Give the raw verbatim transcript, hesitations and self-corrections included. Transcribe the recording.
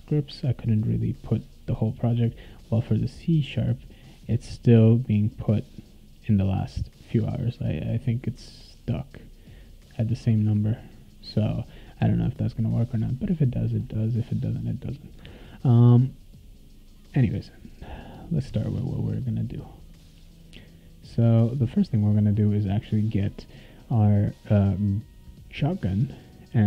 scripts, I couldn't really put the whole project. While for the C sharp, it's still being put in the last few hours. I, I think it's stuck at the same number. So I don't know if that's going to work or not, but if it does, it does. If it doesn't, it doesn't. Um, anyways, let's start with what we're going to do. So the first thing we're going to do is actually get our uh, shotgun